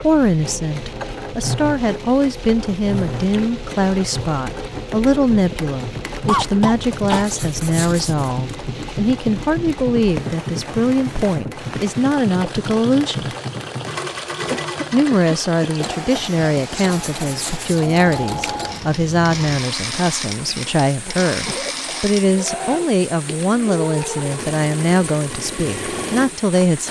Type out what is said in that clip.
Poor innocent. A star had always been to him a dim, cloudy spot, a little nebula, which the magic glass has now resolved, and he can hardly believe that this brilliant point is not an optical illusion. Numerous are the traditionary accounts of his peculiarities, of his odd manners and customs, which I have heard, but it is only of one little incident that I am now going to speak, not till they had